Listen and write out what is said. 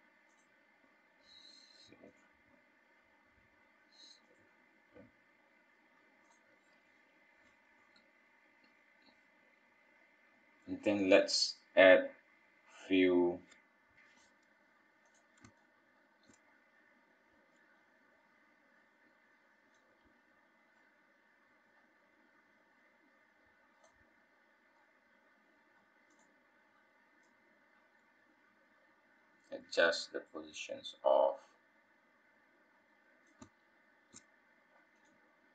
And then let's add few adjust the positions of